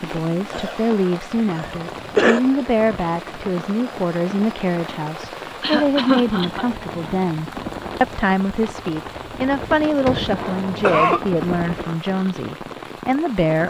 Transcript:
The boys took their leave soon after, leading the bear back to his new quarters in the carriage house, where they had made him a comfortable den. He kept time with his feet in a funny little shuffling jig he had learned from Jonesy, and the bear